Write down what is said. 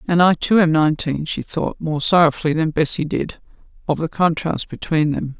And I too am 19, she thought, more sorrowfully than Bessie did, of the contrast between them.